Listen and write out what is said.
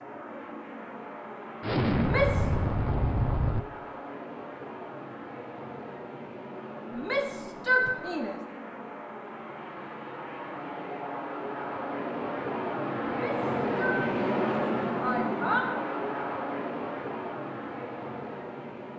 Miss. Mr. Penis. Mr. Penis.